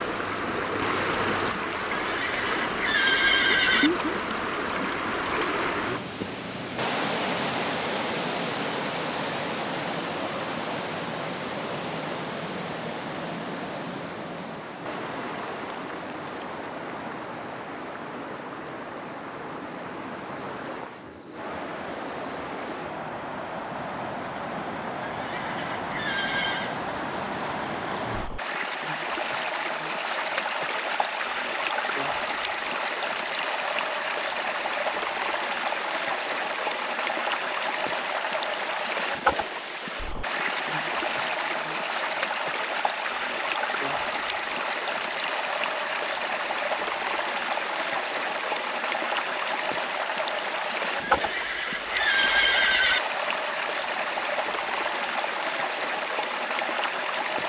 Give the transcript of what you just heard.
(no speech)